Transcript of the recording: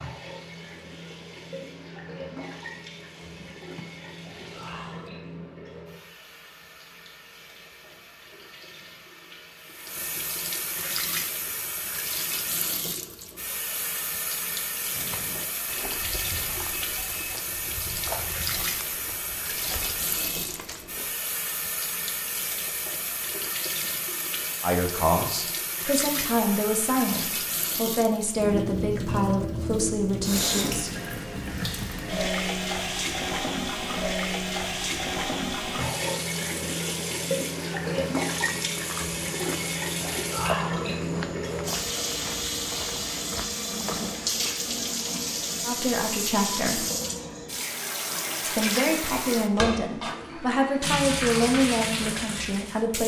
Higher cost? For some time there was silence, while Fanny stared at the big pile of closely written sheets. Chapter after chapter. It's been very popular in London, but had retired to a lonely life in the country, had a place